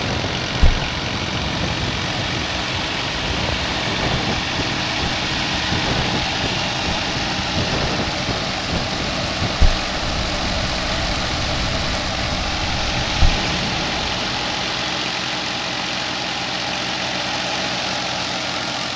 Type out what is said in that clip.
(no speech)